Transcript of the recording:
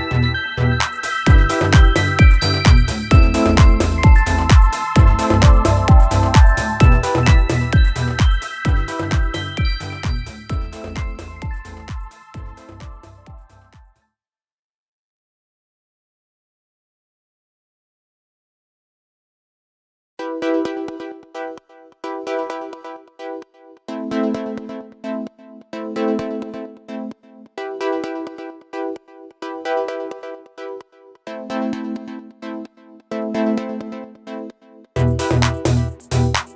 (no speech)